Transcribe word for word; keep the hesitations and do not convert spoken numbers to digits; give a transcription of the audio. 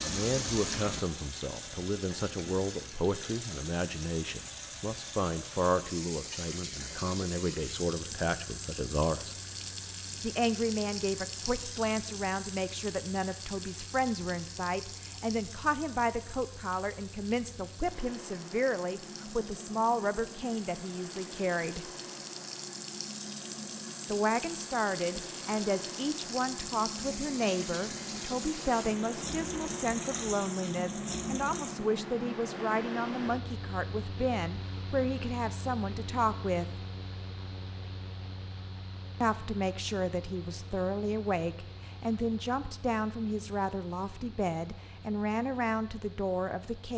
A man who accustoms himself to live in such a world of poetry and imagination must find far too little excitement in a common, everyday sort of attachment such as ours. The angry man gave a quick glance around to make sure that none of Toby's friends were in sight, and then caught him by the coat collar and commenced to whip him severely with the small rubber cane that he usually carried. The wagon started, and as each one talked with her neighbor, Toby felt a most dismal sense of loneliness and almost wished that he was riding on the monkey cart with Ben, where he could have someone to talk with. Enough to make sure that he was thoroughly awake, and then jumped down from his rather lofty bed and ran around to the door of the cave.